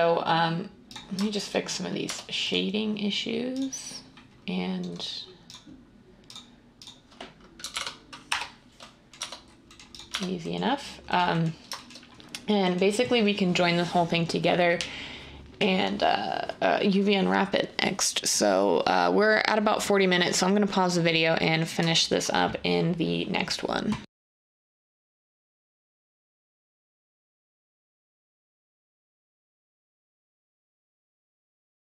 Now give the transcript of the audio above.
So let me just fix some of these shading issues, and easy enough. And basically we can join the whole thing together and UV unwrap it next. So we're at about 40 minutes, so I'm gonna pause the video and finish this up in the next one.